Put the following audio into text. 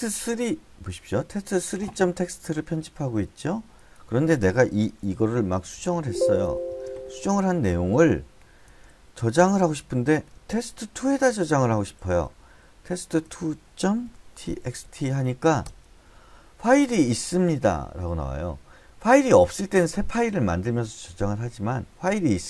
텍스트 3 보십시오. 텍스트 3.txt를 편집하고 있죠. 그런데 내가 이거를 막 수정을 했어요. 수정을 한 내용을 저장을 하고 싶은데 test2에다 저장을 하고 싶어요. test2.txt 하니까 파일이 있습니다 라고 나와요. 파일이 없을 때는 새 파일을 만들면서 저장을 하지만 파일이